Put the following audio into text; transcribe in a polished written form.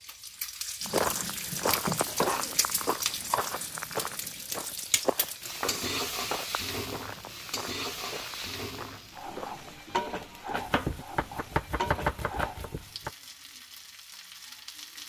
(no speech)